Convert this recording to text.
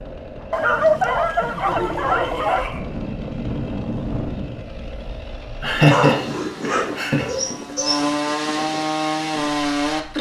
(no speech)